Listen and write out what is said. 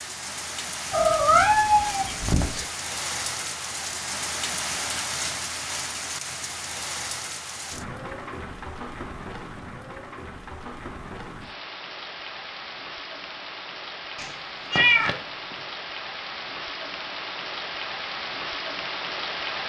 (no speech)